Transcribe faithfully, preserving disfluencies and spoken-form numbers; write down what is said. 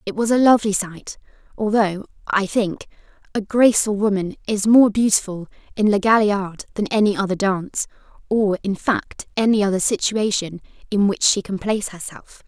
It was a lovely sight, although, I think, a graceful woman is more beautiful in La Galliard than any other dance, or, in fact, any other situation in which she can place herself.